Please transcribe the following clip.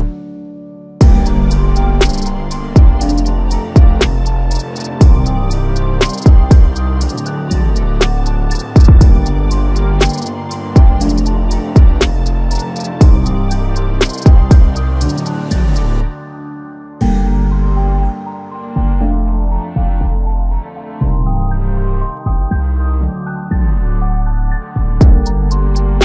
(no speech)